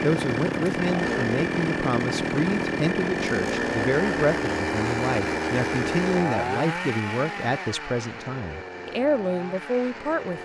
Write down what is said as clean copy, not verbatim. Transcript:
Those who went with him in making the promise breathed into the church the very breath of divine life and are continuing that life-giving work at this present time. Heirloom before we part with